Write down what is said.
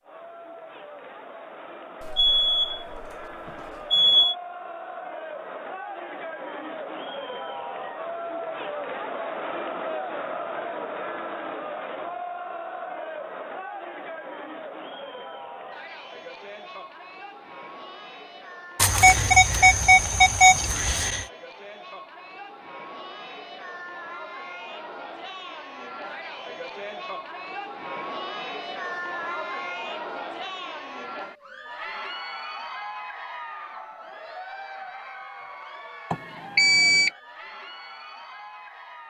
(no speech)